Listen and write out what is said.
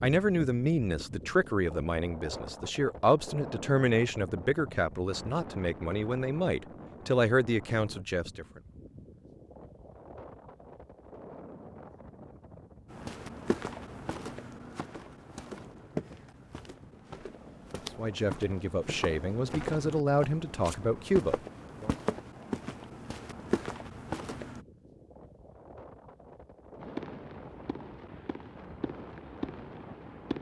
I never knew the meanness, the trickery of the mining business, the sheer obstinate determination of the bigger capitalists not to make money when they might, till I heard the accounts of Jeff's different. That's why Jeff didn't give up shaving, was because it allowed him to talk about Cuba.